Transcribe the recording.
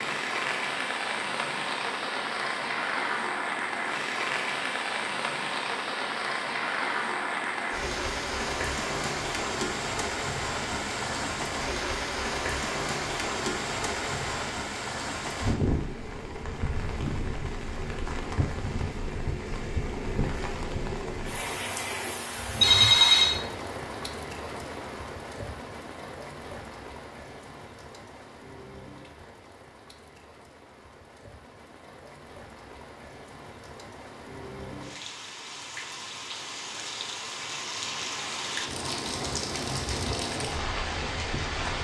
(no speech)